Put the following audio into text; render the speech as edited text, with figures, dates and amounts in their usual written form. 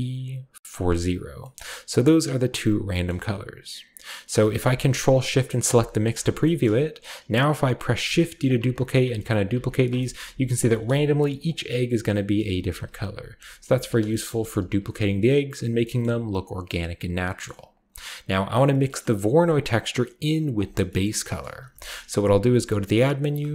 E40. So those are the two random colors. So if I Control Shift and select the mix to preview it, now if I press Shift D to duplicate and kind of duplicate these, you can see that randomly each egg is going to be a different color. So that's very useful for duplicating the eggs and making them look organic and natural. Now I want to mix the Voronoi texture in with the base color. So what I'll do is go to the Add menu,